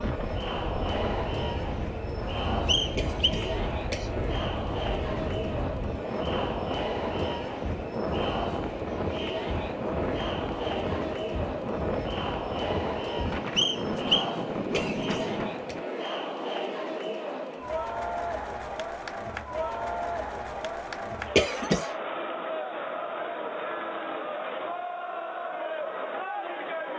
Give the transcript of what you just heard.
(no speech)